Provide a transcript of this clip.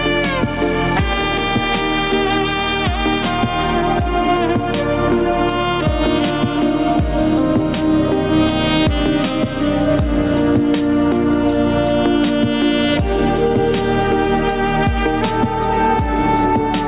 (no speech)